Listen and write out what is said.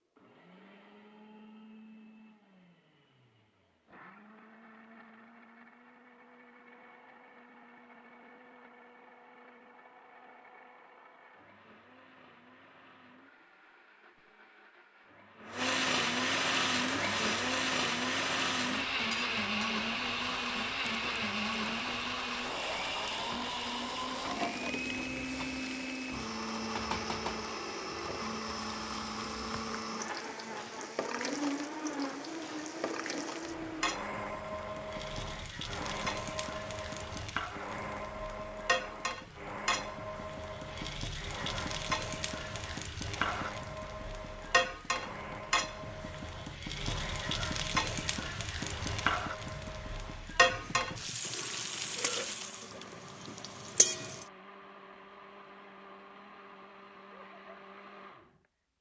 (no speech)